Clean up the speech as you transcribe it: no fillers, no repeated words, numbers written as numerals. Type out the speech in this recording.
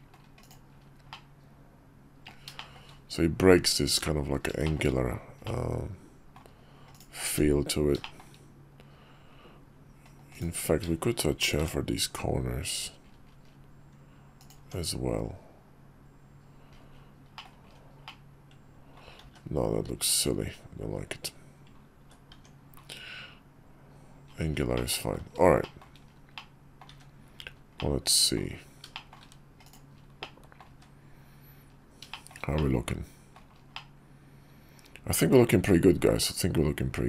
So he breaks this kind of like an angular feel to it. In fact, we could chamfer these corners as well. No, that looks silly. I don't like it. Angular is fine. Alright. Well, let's see. How are we looking? I think we're looking pretty good, guys. I think we're looking pretty